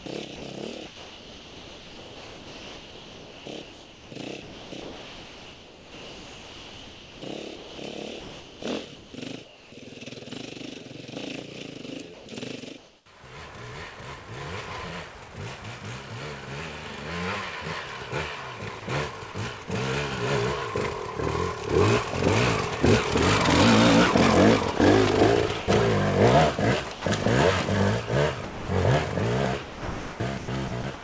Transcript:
(no speech)